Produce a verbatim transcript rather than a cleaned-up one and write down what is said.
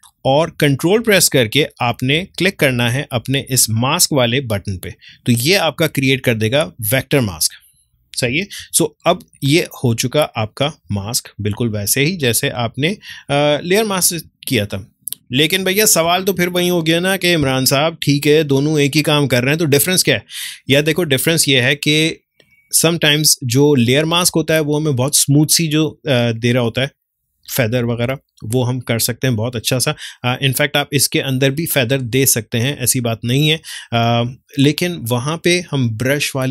और control press करके आपने क्लिक करना है अपने इस मास्क वाले बटन पे, तो ये आपका क्रिएट कर देगा वेक्टर मास्क। सही है। सो अब ये हो चुका आपका मास्क, बिल्कुल वैसे ही जैसे आपने लेयर मास्क किया था। लेकिन भैया सवाल तो फिर वही हो गया ना कि इमरान साहब ठीक है दोनों एक ही काम कर रहे हैं, तो डिफरेंस क्या है? या देखो डिफरेंस ये है कि समटाइम्स जो लेयर मास्क होता है वो हमें बहुत स्मूथ सी जो दे रहा होता है, फेदर वगैरह, वो हम कर सकते हैं बहुत अच्छा सा। इनफैक्ट आप इसके अंदर भी फेदर दे सकते हैं, ऐसी बात नहीं है। आ, लेकिन वहाँ पे हम ब्रश वाली